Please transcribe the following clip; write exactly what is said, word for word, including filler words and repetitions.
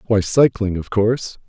Why, cycling, of course.